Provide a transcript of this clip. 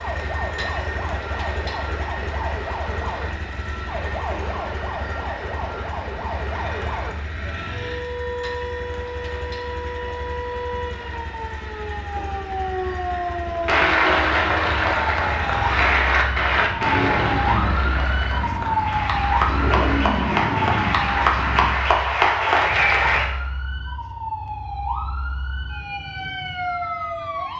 (no speech)